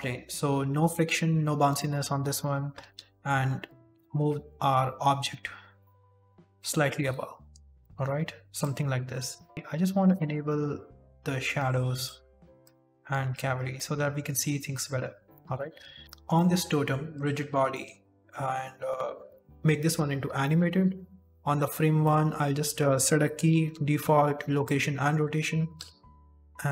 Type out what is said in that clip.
plane. So no friction, no bounciness on this one, and move our object slightly above. All right, something like this. I just want to enable the shadows and cavity so that we can see things better. All right, on this totem, rigid body, and make this one into animated. On the frame one, I'll just set a key, default, location and rotation.